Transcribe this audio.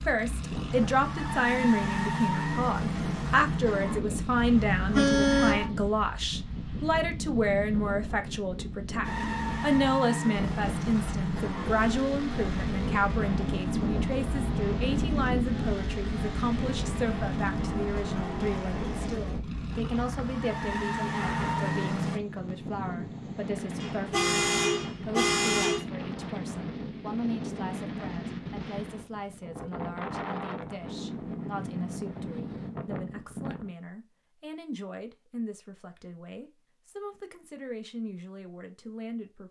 First, it dropped its iron ring and became a hog. Afterwards, it was fined down into the pliant galosh, lighter to wear and more effectual to protect, a no less manifest instance of gradual improvement than Cowper indicates when he traces through 80 lines of poetry his accomplished sofa back to the original three-legged stool. They can also be dipped in beaten egg after being sprinkled with flour, but this is perfect. Toast 2 eggs for each person, 1 on each slice of bread, and place the slices in a large and deep dish, not in a soup tureen. In an excellent manner, and enjoyed, in this reflected way, some of the consideration usually awarded to landed